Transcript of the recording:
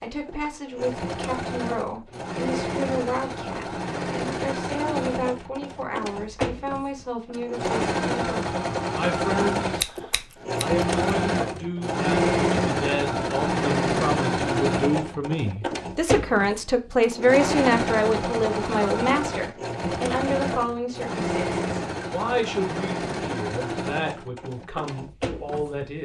I took passage with Captain Rowe in the schooner Wildcat, and after a sail of about 24 hours, I found myself near the place of the My friends, I am going to do that to the dead all the promise you will do for me. This occurrence took place very soon after I went to live with my old master, and under the following circumstances. Why should we fear that which will come to all that is?